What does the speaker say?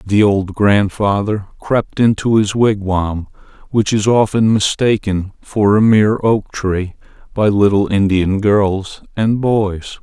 The old grandfather crept into his wigwam, which is often mistaken for a mere oak tree by little Indian girls and boys.